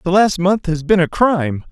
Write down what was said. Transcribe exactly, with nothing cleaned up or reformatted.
The last month has been a crime.